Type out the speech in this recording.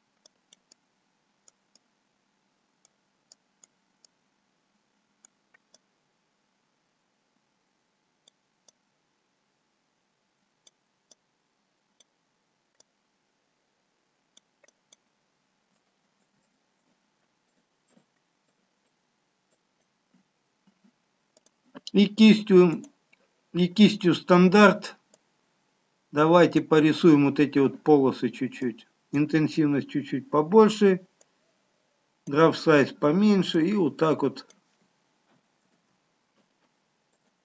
И кистью стандарт давайте порисуем вот эти вот полосы чуть-чуть. Интенсивность чуть-чуть побольше, граф сайз поменьше, и вот так вот